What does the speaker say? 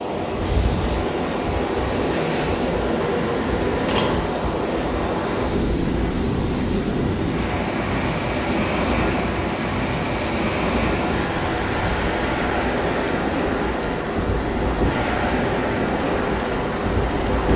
(no speech)